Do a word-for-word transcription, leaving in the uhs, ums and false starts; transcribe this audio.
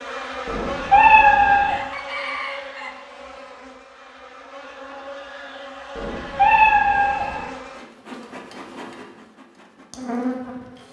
(no speech)